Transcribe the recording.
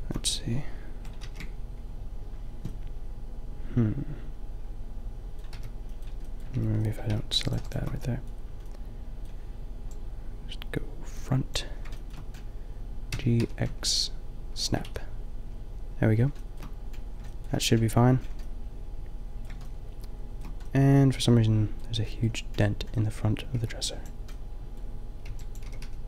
Let's see. Maybe if I don't select that right there. Just go front. GX snap. There we go. That should be fine. And for some reason, there's a huge dent in the front of the dresser.